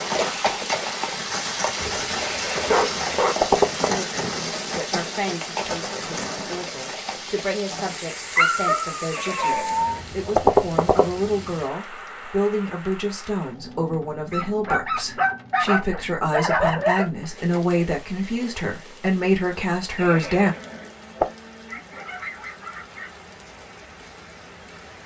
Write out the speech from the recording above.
My friends have treated his proposal to bring his subjects to a sense of their duty. It was the form of a little girl building a bridge of stones over one of the hill brooks. She fixed her eyes upon Agnes in a way that confused her and made her cast hers down.